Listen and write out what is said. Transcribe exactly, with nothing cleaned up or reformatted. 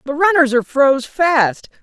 The runners are froze fast.